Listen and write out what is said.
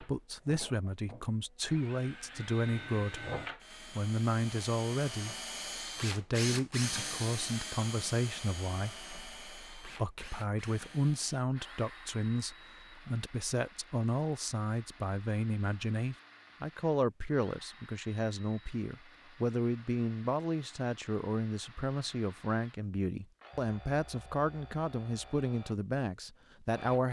But this remedy comes too late to do any good, when the mind is already, through the daily intercourse and conversation of life, occupied with unsound doctrines and beset on all sides by vain imagination. I call her peerless because she has no peer, whether it be in bodily stature or in the supremacy of rank and beauty. And pats of card and condom he's putting into the bags, that our